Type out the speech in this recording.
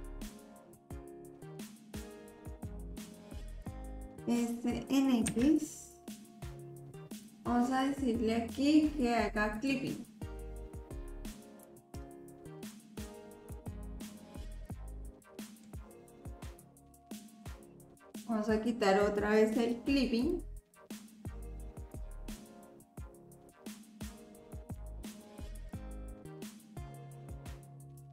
En X vamos a decirle aquí que haga clipping. Vamos a quitar otra vez el clipping.